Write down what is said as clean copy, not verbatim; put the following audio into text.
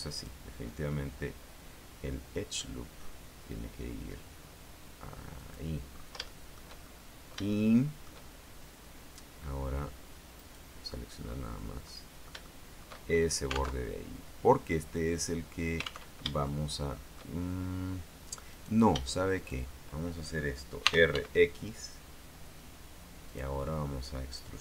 Así, definitivamente el edge loop tiene que ir ahí. Y ahora seleccionar nada más ese borde de ahí, porque este es el que vamos a no, ¿sabe qué? Vamos a hacer esto, RX, y ahora vamos a